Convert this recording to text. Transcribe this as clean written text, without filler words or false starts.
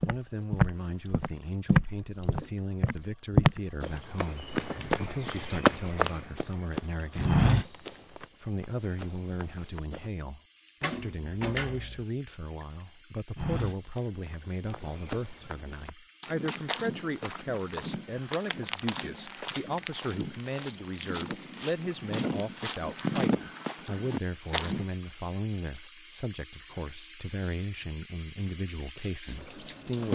One of them will remind you of the angel painted on the ceiling of the Victory Theater back home, until she starts telling about her summer at Narragansett. From the other, you will learn how to inhale. After dinner, you may wish to read for a while, but the porter will probably have made up all the berths for the night. Either from treachery or cowardice, Andronicus Ducas, the officer who commanded the reserve, led his men off without fighting. I would therefore recommend the following list, subject, of course, to variation in individual cases.